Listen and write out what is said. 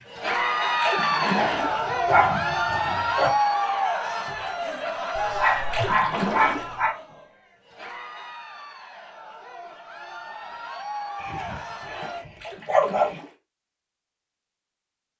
(no speech)